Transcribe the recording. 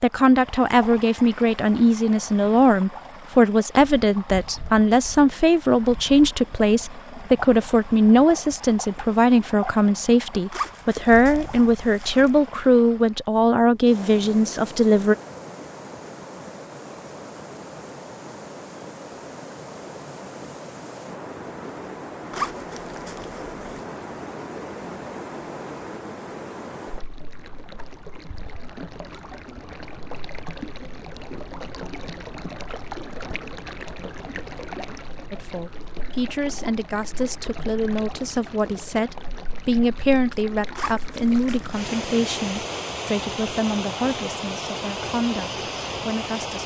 Their conduct, however, gave me great uneasiness and alarm, for it was evident that, unless some favourable change took place, they could afford me no assistance in providing for our common safety. With her and with her terrible crew went all our gay visions of deliverance. Petrus and Augustus took little notice of what he said, being apparently wrapped up in moody contemplation. Traded with them on the heartlessness of our conduct, when Augustus